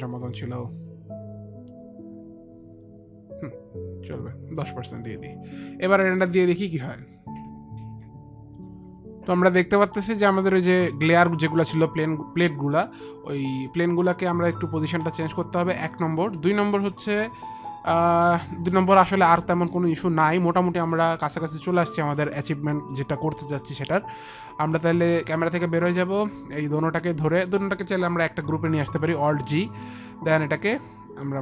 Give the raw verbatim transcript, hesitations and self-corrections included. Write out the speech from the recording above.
সমাগম ছিল চলবে দশ পার্সেন্ট দিয়ে দিই। এবার এটা দিয়ে দেখি কি হয়। তো আমরা দেখতে পাচ্ছি যে আমাদের ওই যে গ্লেয়ার যেগুলো ছিল প্লেন প্লেটগুলা ওই প্লেনগুলোকে আমরা একটু পজিশনটা চেঞ্জ করতে হবে এক নম্বর। দুই নম্বর হচ্ছে দুই নম্বর আসলে আর তেমন কোনো ইস্যু নাই, মোটামুটি আমরা কাছাকাছি চলে আসছি আমাদের অ্যাচিভমেন্ট যেটা করতে যাচ্ছি সেটার। আমরা তাহলে ক্যামেরা থেকে বের হয়ে যাব, এই দোনোটাকে ধরে দোনোটাকে চাইলে আমরা একটা গ্রুপে নিয়ে আসতে পারি অল্ট জি, দেন এটাকে আমরা